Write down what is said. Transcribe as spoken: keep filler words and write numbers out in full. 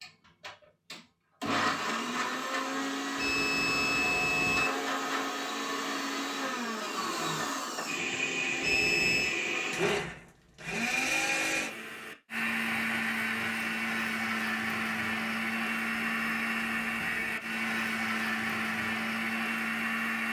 (no speech)